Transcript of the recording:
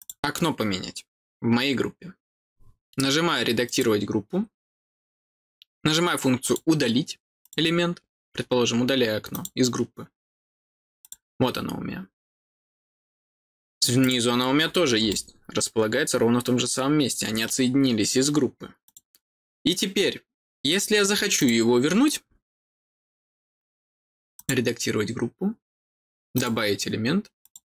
окно поменять в моей группе. Нажимаю «Редактировать группу». Нажимаю функцию «Удалить элемент». Предположим, удаляю окно из группы. Вот оно у меня. Снизу оно у меня тоже есть. Располагается ровно в том же самом месте. Они отсоединились из группы. И теперь, если я захочу его вернуть, редактировать группу, добавить элемент,